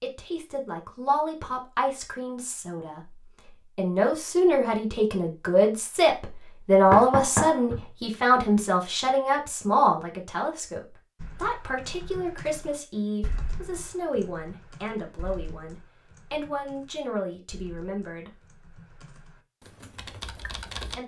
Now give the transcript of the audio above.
It tasted like lollipop ice cream soda. And no sooner had he taken a good sip than all of a sudden he found himself shutting up small like a telescope. That particular Christmas Eve was a snowy one and a blowy one, and one generally to be remembered.